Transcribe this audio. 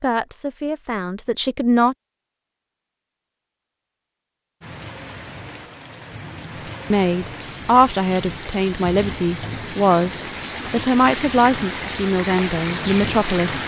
But Sophia found that she could not made, after I had obtained my liberty, was, that I might have licence to see Mild Endo, the metropolis,